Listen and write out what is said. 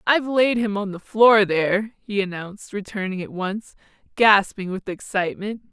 "I've laid him on the floor there," he announced, returning at once, gasping with excitement.